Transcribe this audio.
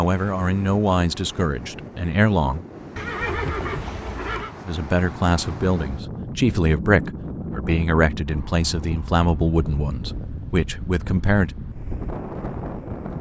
however, are in no wise discouraged, and ere long there's a better class of buildings, chiefly of brick, are being erected in place of the inflammable wooden ones, which, with comparative